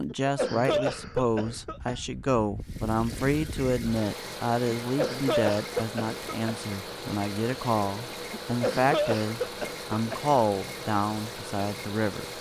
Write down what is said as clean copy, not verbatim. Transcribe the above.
just rightly suppose I should go, but I'm free to admit I'd as lief be dead as not to answer when I get a call. And the fact is, I'm called down beside the river.